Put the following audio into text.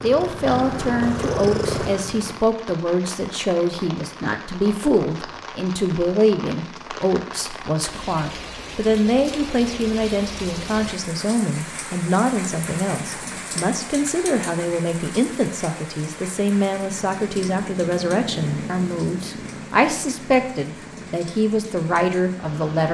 The old fellow turned to Oakes as he spoke the words that showed he was not to be fooled into believing Oakes was Clark. But then they who place human identity in consciousness only, and not in something else, must consider how they will make the infant Socrates the same man with Socrates after the resurrection. Our moods. I suspected that he was the writer of the letter